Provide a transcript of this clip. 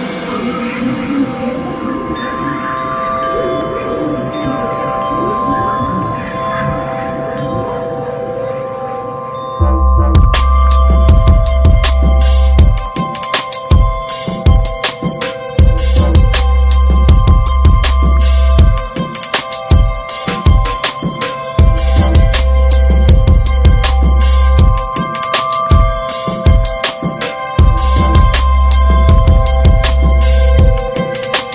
(no speech)